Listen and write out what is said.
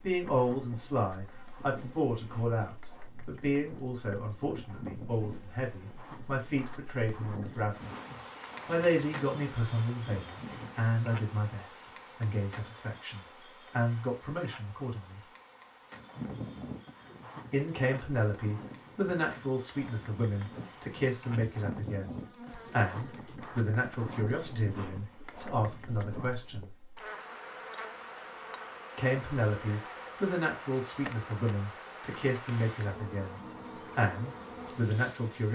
Being old and sly, I forbore to call out, but being also unfortunately old and heavy, my feet betrayed me on the gravel. My lady got me put under the bail, and I did my best, and gave satisfaction, and got promotion accordingly. In came Penelope, with the natural sweetness of women, to kiss and make it up again, and, with the natural curiosity of women, to ask another question. Came Penelope, with the natural sweetness of women, to kiss and make it up again, and, with the natural curiosity